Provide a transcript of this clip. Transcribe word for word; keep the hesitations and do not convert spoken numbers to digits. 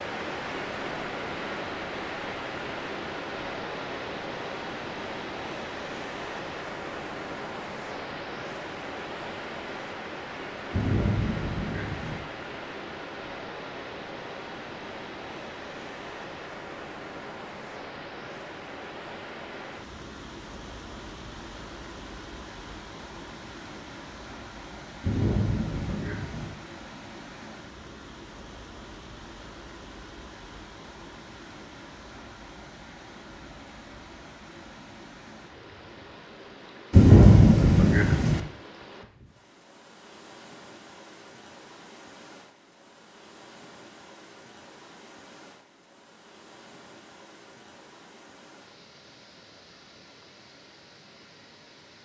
(no speech)